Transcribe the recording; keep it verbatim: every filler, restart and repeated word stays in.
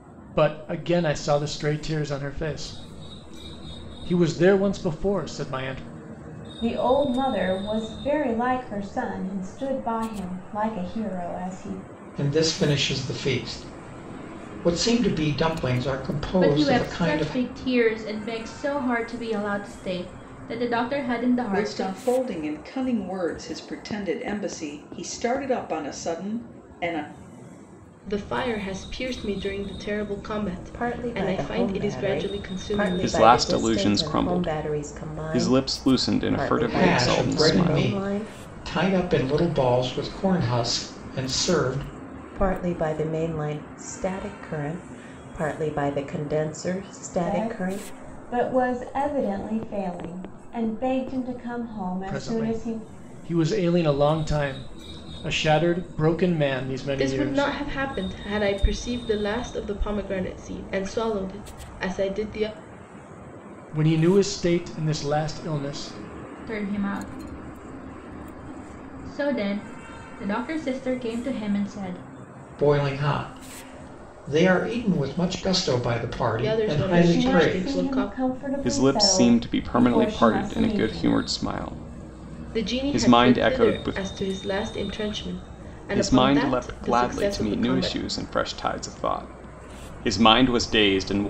But again I saw the stray tears on her face. "He was there once before," said my aunt. The old mother was very like her son and stood by him like a hero as he... And this finishes the feast. What seem to be dumplings are composed of a kind of... But you have such big tears and begged so hard to be allowed to stay that the doctor hadn't the heart to... Whilst unfolding in cunning words his pretended embassy, he started up on a sudden and a... The fire has pierced me during the terrible combat, Partly and I find it is battery, gradually consuming me. His last illusions crumbled. His lips loosened in a furtively exultant smile. Tied up in little balls with corn husks and served partly by the mainline static current, partly by the condenser static that, current, but was evidently failing, and begged him to come home as Presently. soon as he... He was ailing a long time. A shattered, broken man these many this years. This would not have happened had I perceived the last of the pomegranate seed and swallowed it, as I did the... When he knew his state in this last illness, turned him out. So then, the doctor's sister came to him and said, "Boiling hot. They are eaten with much gusto by the party, the and highly praised." His lips seemed to be permanently parted in a good-humored smile. The genie his mind echoed with as to his last entrenchment, and his mind that, leapt gladly to meet new issues and fresh tides of thought. His mind was dazed and